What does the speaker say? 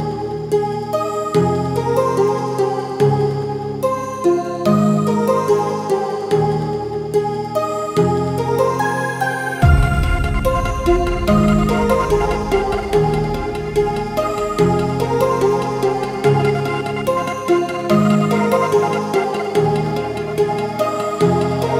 (no speech)